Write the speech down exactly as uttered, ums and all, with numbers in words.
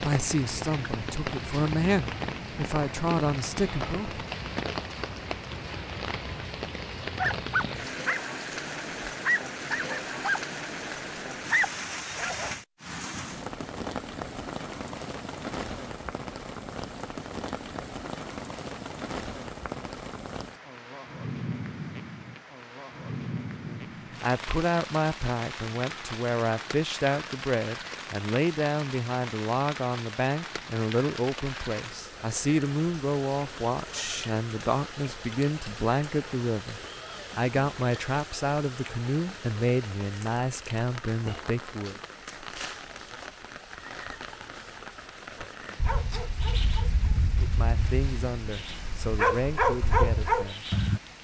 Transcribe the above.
I see a stump, I took it for a man. If I trod on a stick and broke it. I put out my pipe and went to where I fished out the bread and lay down behind a log on the bank in a little open place. I see the moon go off watch and the darkness begin to blanket the river. I got my traps out of the canoe and made me a nice camp in the thick wood. Put my things under so the rain couldn't get at them.